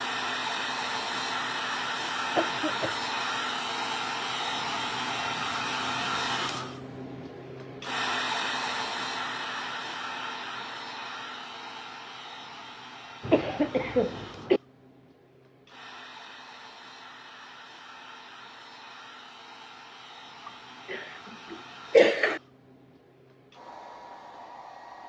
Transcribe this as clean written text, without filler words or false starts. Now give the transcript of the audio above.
(no speech)